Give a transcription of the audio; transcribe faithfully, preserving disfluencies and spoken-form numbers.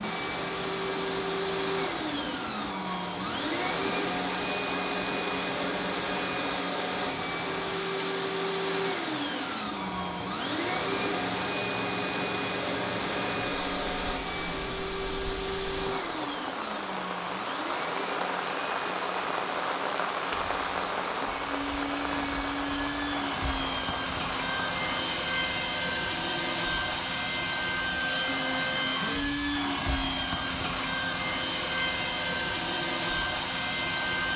(no speech)